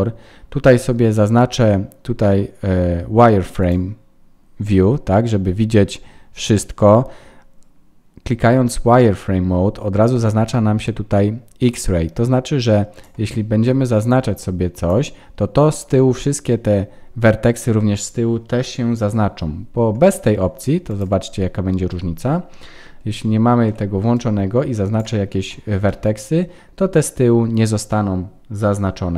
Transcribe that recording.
Tutaj sobie zaznaczę wireframe view, tak, żeby widzieć wszystko. Klikając wireframe mode od razu zaznacza nam się tutaj X-ray. To znaczy, że jeśli będziemy zaznaczać sobie coś, to z tyłu wszystkie te werteksy również z tyłu też się zaznaczą. Bo bez tej opcji, to zobaczcie jaka będzie różnica. Jeśli nie mamy tego włączonego i zaznaczę jakieś werteksy, to te z tyłu nie zostaną zaznaczone.